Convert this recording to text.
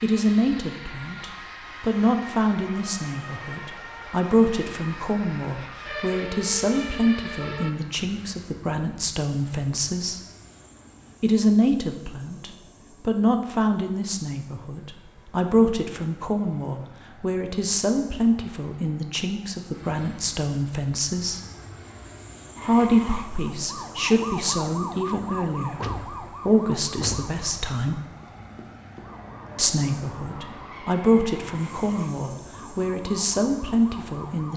It is a native plant, but not found in this neighbourhood. I brought it from Cornwall, where it is so plentiful in the chinks of the granite stone fences. It is a native plant, but not found in this neighbourhood. I brought it from Cornwall, where it is so plentiful in the chinks of the granite stone fences. Hardy poppies should be sown even earlier. August is the best time. This neighbourhood. I brought it from Cornwall, where it is so plentiful in the